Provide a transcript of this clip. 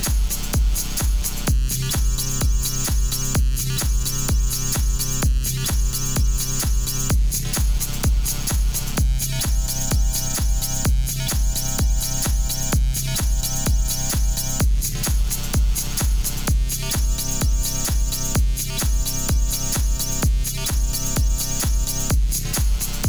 (no speech)